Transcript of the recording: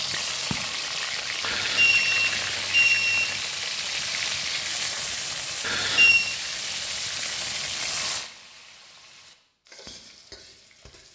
(no speech)